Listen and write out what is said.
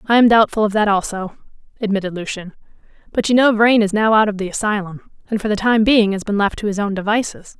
I am doubtful of that also, admitted Lucian. But you know Vrain is now out of the asylum, and for the time being has been left to his own devices.